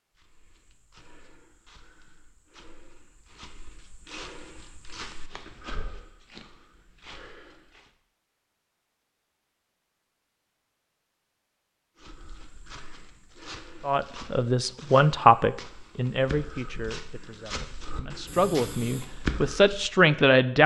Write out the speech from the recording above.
Thought of this one topic in every feature it presented, and struggled with me with such strength that I doubt